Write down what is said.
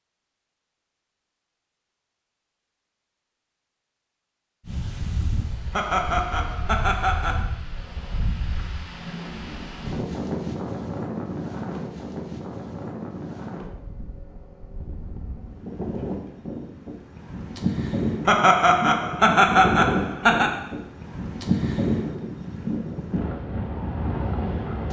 (no speech)